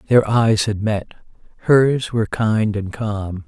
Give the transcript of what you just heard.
Their eyes had met. Hers were kind and calm.